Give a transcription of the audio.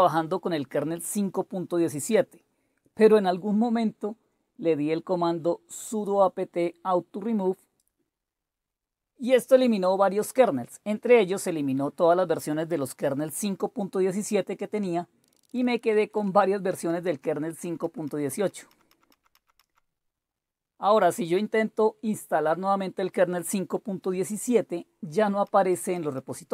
trabajando con el kernel 5.17, pero en algún momento le di el comando sudo apt auto-remove y esto eliminó varios kernels. Entre ellos eliminó todas las versiones de los kernel 5.17 que tenía y me quedé con varias versiones del kernel 5.18. Ahora, si yo intento instalar nuevamente el kernel 5.17, ya no aparece en los repositorios.